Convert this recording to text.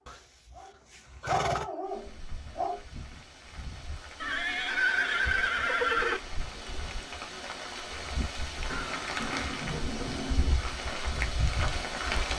(no speech)